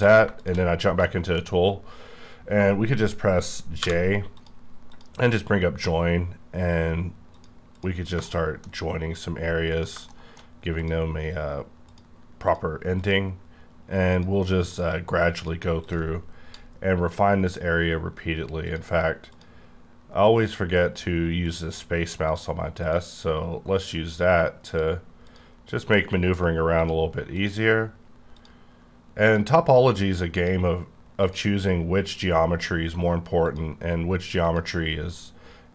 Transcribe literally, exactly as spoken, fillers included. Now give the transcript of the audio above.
that, and then I jump back into a tool, and we could just press J and just bring up join, and we could just start joining some areas, giving them a uh, proper ending, and we'll just uh, gradually go through and refine this area repeatedly. In fact, I always forget to use the space mouse on my desk, so let's use that to just make maneuvering around a little bit easier. And topology is a game of, of choosing which geometry is more important and which geometry is